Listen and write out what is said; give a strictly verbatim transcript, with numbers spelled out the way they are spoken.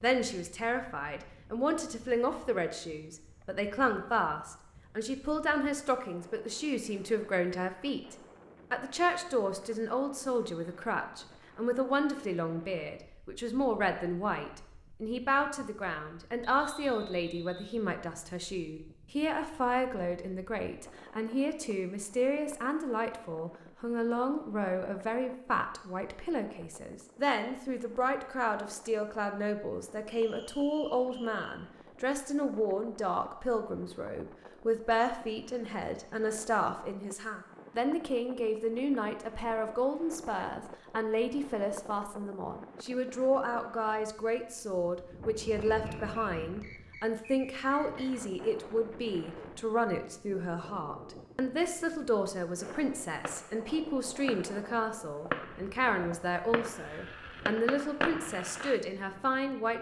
Then she was terrified and wanted to fling off the red shoes, but they clung fast, and she pulled down her stockings, but the shoes seemed to have grown to her feet. At the church door stood an old soldier with a crutch, and with a wonderfully long beard, which was more red than white, and he bowed to the ground, and asked the old lady whether he might dust her shoe. Here a fire glowed in the grate, and here too, mysterious and delightful, hung a long row of very fat white pillowcases. Then, through the bright crowd of steel-clad nobles, there came a tall old man, dressed in a worn, dark pilgrim's robe, with bare feet and head, and a staff in his hand. Then the king gave the new knight a pair of golden spurs, and Lady Phyllis fastened them on. She would draw out Guy's great sword, which he had left behind, and think how easy it would be to run it through her heart. And this little daughter was a princess, and people streamed to the castle, and Karen was there also, and the little princess stood in her fine white